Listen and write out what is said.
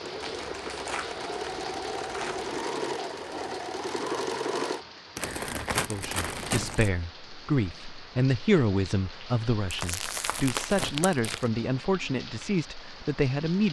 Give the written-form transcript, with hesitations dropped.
Despair, grief, and the heroism of the Russians drew such letters from the unfortunate deceased that they had immediately